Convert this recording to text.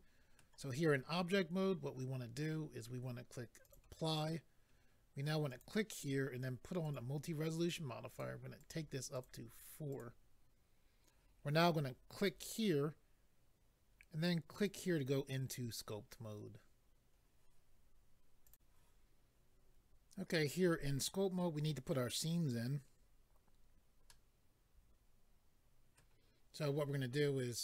So here in object mode, what we want to do is we want to click apply. We now want to click here and then put on a multi-resolution modifier. We're going to take this up to 4. We're now going to click here and then click here to go into scoped mode. Okay, here in scope mode, we need to put our seams in. So what we're going to do is